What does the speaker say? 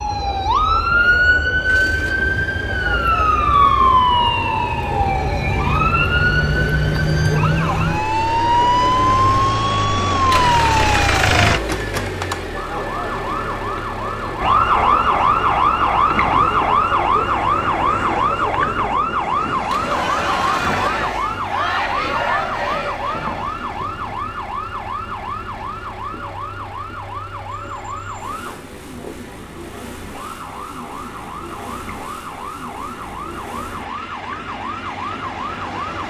(no speech)